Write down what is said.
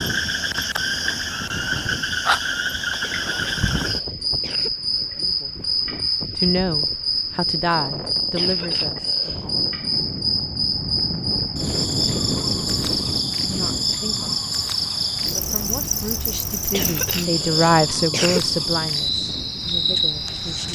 To know how to die delivers us of all. Not think of it. But from what brutish stupidity can they derive so gross a blindness?